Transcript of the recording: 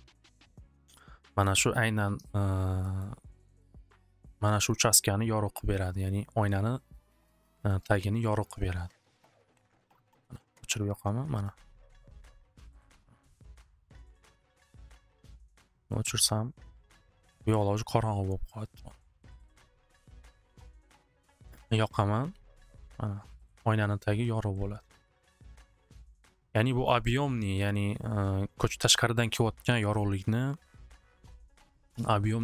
Mana shu aynan mana shu uchastkani yorug' qilib beradi, ya'ni oynani tagini yorug' qilib beradi. O'chirib yoqaman mana. O'chirsam bu yoqlar o'zi qorong'i bo'lib qoldi. Yoqaman. Mana oynani tagi yorug' bo'ladi. Ya'ni bu объемный, ya'ni ko'cha tashqaridan kelayotgan yorug'likni объем